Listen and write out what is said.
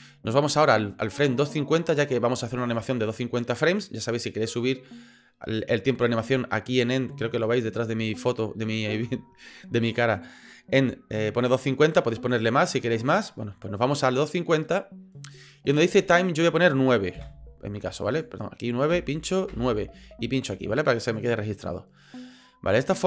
Nos vamos ahora al frame 250, ya que vamos a hacer una animación de 250 frames. Ya sabéis, si queréis subir el tiempo de animación aquí en End, creo que lo veis detrás de mi foto, de mi cara, pone 250, podéis ponerle más si queréis más. Bueno, pues nos vamos al 250 y donde dice time yo voy a poner 9, en mi caso, ¿vale? Perdón, aquí 9, pincho 9 y pincho aquí, ¿vale? Para que se me quede registrado. Vale, de esta forma